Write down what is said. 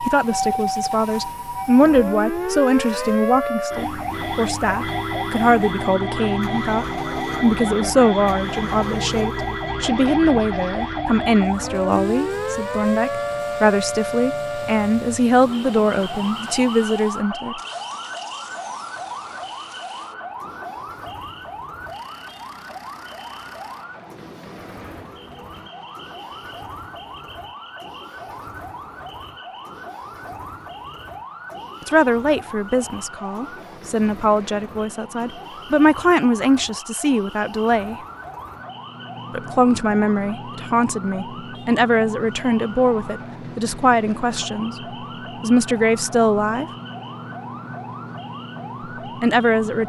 He thought the stick was his father's, and wondered why so interesting a walking stick, or staff, could hardly be called a cane, he thought, and because it was so large and oddly shaped, should be hidden away there. "Come in, Mr. Lawley," said Thorndyke, rather stiffly, and, as he held the door open, the two visitors entered. "It's rather late for a business call," said an apologetic voice outside, "but my client was anxious to see you without delay." It clung to my memory, it haunted me, and ever as it returned it bore with it the disquieting questions. Was Mr. Graves still alive? And ever as it returned